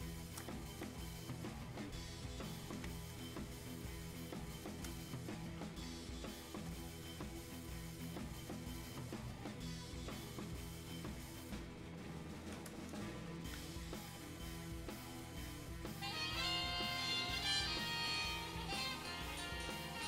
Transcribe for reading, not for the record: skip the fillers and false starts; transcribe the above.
(no speech)